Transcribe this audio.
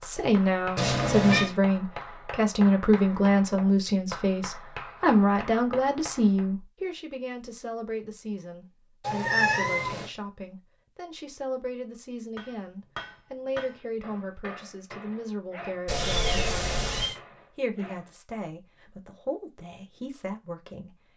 "Say now," said Mrs. Vrain, casting an approving glance on Lucian's face, "I'm right down glad to see you." Here she began to celebrate the season, and afterwards went shopping. Then she celebrated the season again, and later carried home her purchases to the miserable garret she occupied. Here he had to stay, but the whole day he sat working,